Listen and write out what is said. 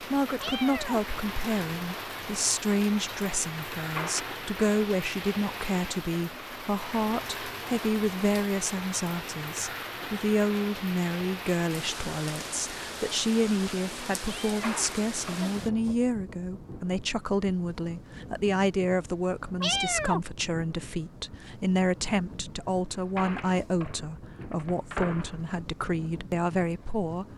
Margaret could not help comparing this strange dressing of hers to go where she did not care to be, her heart heavy with various anxieties, with the old merry girlish toilettes that she and Edith had performed scarcely more than a year ago, and they chuckled inwardly at the idea of the workmen's discomfiture and defeat in their attempt to alter one iota of what Thornton had decreed. They are very poor,